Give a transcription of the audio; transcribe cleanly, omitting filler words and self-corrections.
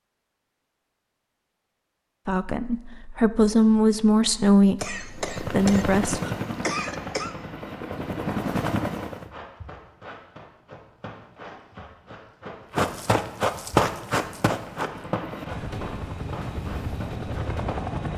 Falcon. Her bosom was more snowy than the breast.